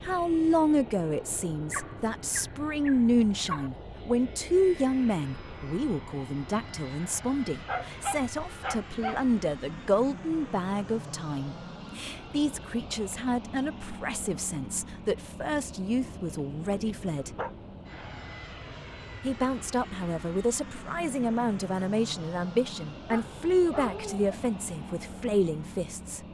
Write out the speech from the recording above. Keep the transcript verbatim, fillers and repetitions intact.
How long ago it seems, that spring noonshine, when two young men, we will call them Dactyl and Spondy, set off to plunder the golden bag of time. These creatures had an oppressive sense that first youth was already fled. He bounced up, however, with a surprising amount of animation and ambition, and flew back to the offensive with flailing fists.